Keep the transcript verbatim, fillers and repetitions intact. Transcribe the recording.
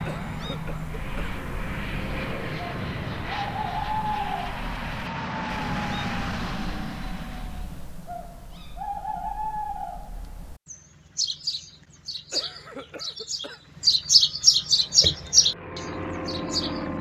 (no speech)